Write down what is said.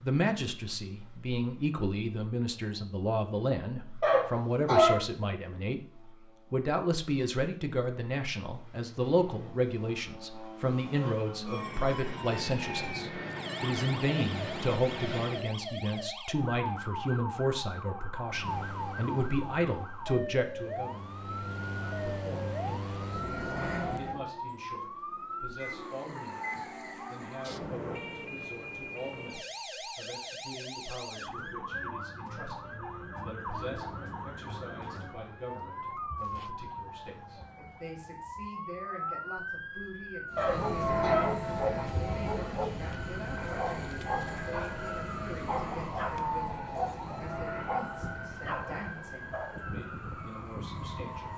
The magistracy, being equally the ministers of the law of the land, from whatever source it might emanate, would doubtless be as ready to guard the national as the local regulations from the inroads of private licentiousness. It is in vain to hope to guard against events too mighty for human foresight or precaution, and it would be idle to object to a government because it cannot perform any task. It must, in short, possess all the means, and have a right to resort to all the methods of executing the powers with which it is entrusted, that are possessed and exercised by the government of the particular states. If they succeed there and get lots of booty and friendly amendments, they may march back without much ado, playing in a fury to get to their villages, as their feet set dancing. Maybe in a more substantial